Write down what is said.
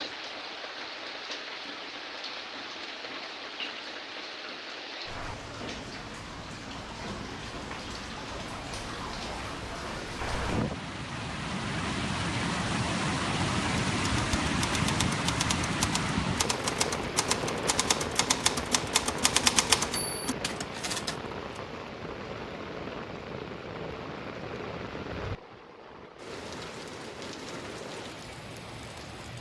(no speech)